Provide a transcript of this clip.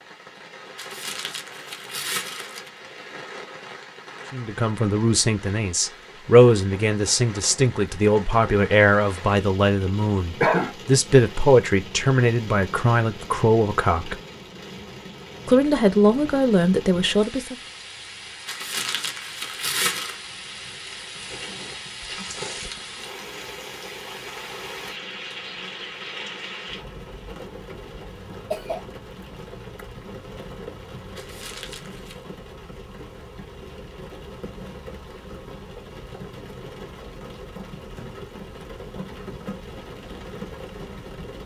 Seemed to come from the Rue Saint-Denis. Rose and began to sing distinctly to the old popular air of By the Light of the Moon. This bit of poetry terminated by a cry like the crow of a cock. Clorinda had long ago learned that there was sure to be some...